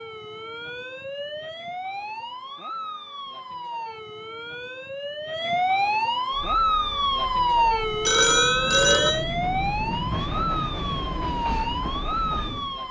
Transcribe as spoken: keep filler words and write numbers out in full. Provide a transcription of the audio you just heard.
(no speech)